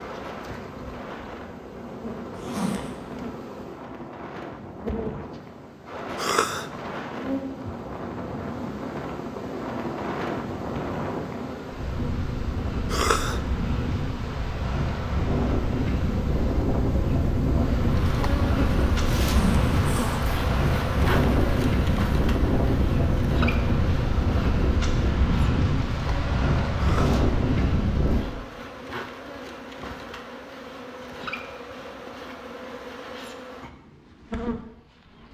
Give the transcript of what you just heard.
(no speech)